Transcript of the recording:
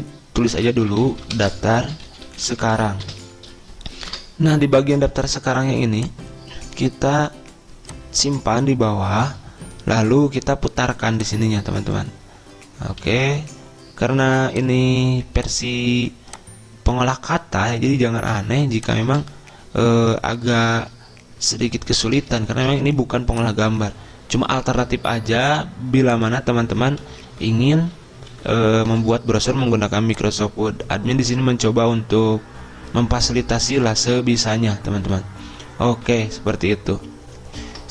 tulis aja dulu daftar sekarang. Nah, di bagian daftar sekarangnya ini kita simpan di bawah, lalu kita putarkan di sininya teman-teman. Oke, karena ini versi pengolah kata, jadi jangan aneh jika memang agak sedikit kesulitan, karena memang ini bukan pengolah gambar, cuma alternatif aja bila mana teman-teman ingin membuat browser menggunakan Microsoft Word. Admin di sini mencoba untuk memfasilitasi lah sebisanya teman-teman. Oke, seperti itu.